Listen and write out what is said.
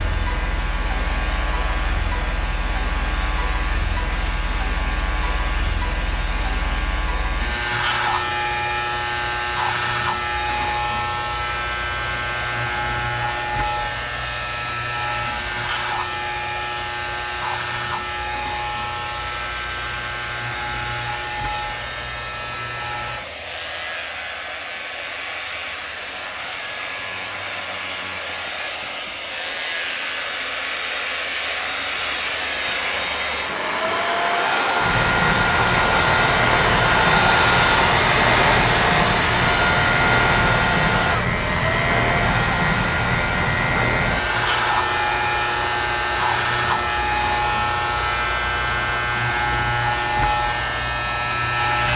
(no speech)